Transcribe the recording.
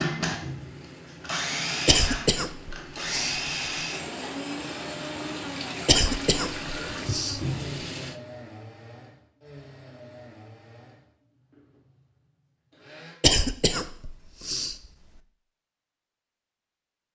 (no speech)